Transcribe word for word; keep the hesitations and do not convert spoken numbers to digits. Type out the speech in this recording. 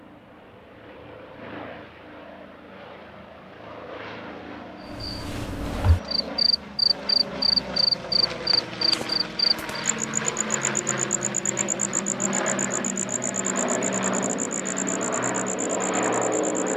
(no speech)